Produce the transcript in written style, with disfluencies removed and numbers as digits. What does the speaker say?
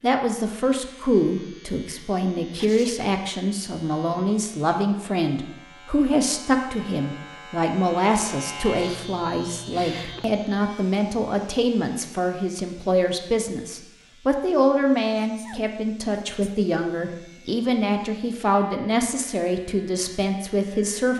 That was the first clue to explain the curious actions of Maloney's loving friend, who has stuck to him like molasses to a fly's leg. He had not the mental attainments for his employer's business, but the older man kept in touch with the younger, even after he found it necessary to dispense with his service.